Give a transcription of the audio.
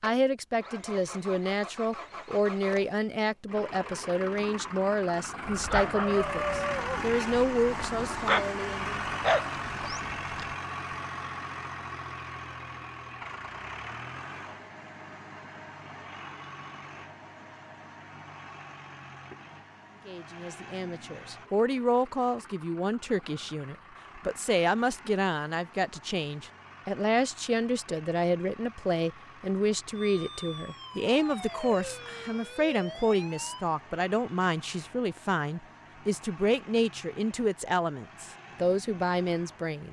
I had expected to listen to a natural, ordinary, unactable episode arranged more or less in staccato. There is no work so scholarly. Engaging as the amateurs. 40 roll calls give you 1 Turkish unit. But say, I must get on. I've got to change. At last she understood that I had written a play and wished to read it to her. The aim of the course, I'm afraid I'm quoting Miss Stalk, but I don't mind, she's really fine, is to break nature into its elements. Those who buy men's brains.